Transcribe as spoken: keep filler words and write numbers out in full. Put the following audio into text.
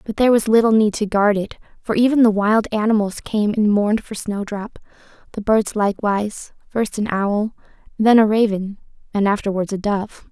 But there was little need to guard it, for even the wild animals came and mourned for Snowdrop. The birds likewise, first an owl, then a raven, and afterwards a dove.